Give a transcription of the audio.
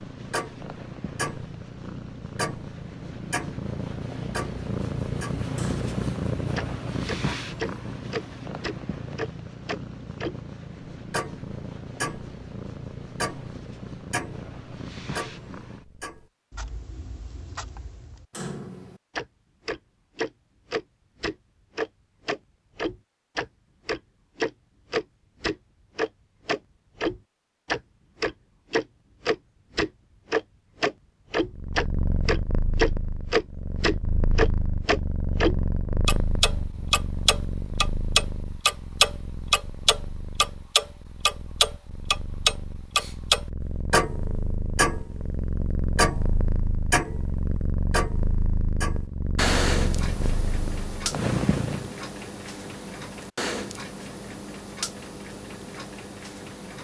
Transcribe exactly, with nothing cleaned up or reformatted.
(no speech)